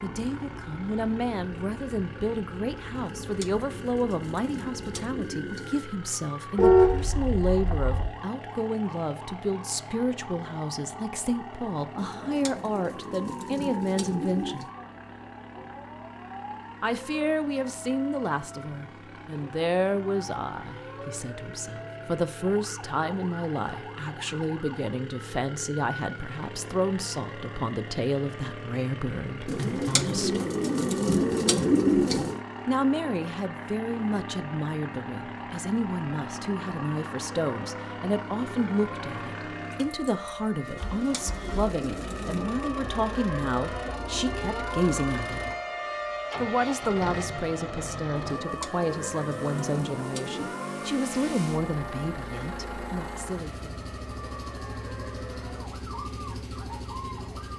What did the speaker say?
The day will come when a man, rather than build a great house for the overflow of a mighty hospitality, would give himself in the personal labor of outgoing love to build spiritual houses like St. Paul, a higher art than any of man's invention. I fear we have seen the last of her, and there was I, he said to himself, for the first time in my life, actually beginning to fancy I had perhaps thrown salt upon the tail of that rare bird. Now Mary had very much admired the ring, as anyone must who had an eye for stones, and had often looked at it, into the heart of it, almost loving it, and while they were talking now, she kept gazing at it. For what is the loudest praise of posterity to the quietest love of one's own generation? She was little more than a baby yet, not silly.